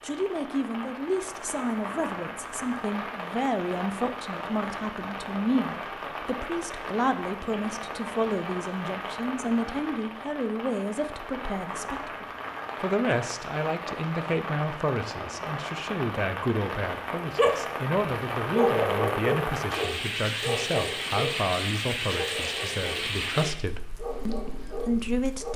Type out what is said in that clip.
Should you make even the least sign of reverence, something very unfortunate might happen to me. The priest gladly promised to follow these injunctions, and the Tengu hurried away as if to prepare the spectacle. For the rest, I like to indicate my authorities and to show their good or bad qualities, in order that the reader will be in a position to judge himself how far these authorities deserve to be trusted. And Druid